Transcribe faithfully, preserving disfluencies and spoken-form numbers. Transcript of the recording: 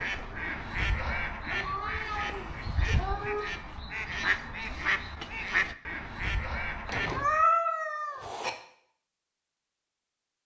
(no speech)